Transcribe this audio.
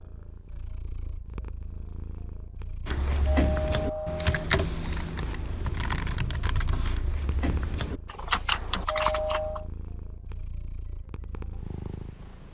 (no speech)